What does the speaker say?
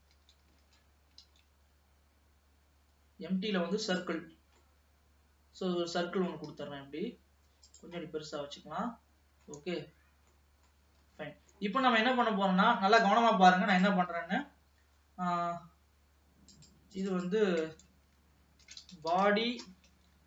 எம்டில வந்து circle. So circle ஒன்று கொடுத்துட்றேன். இப்படி கொஞ்சம் பெருசாக வச்சுக்கலாம். Okay fine. இப்போ நம்ம என்ன பண்ண போறோம்னா, நல்லா கவனமா பாருங்க நான் என்ன பண்றேன்னு. இது வந்து பாடி